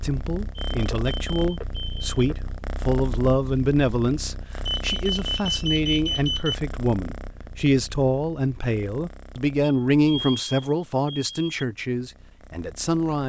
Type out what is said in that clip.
Simple, intellectual, sweet, full of love and benevolence, she is a fascinating and perfect woman. She is tall and pale. Began ringing from several far distant churches, and at sunrise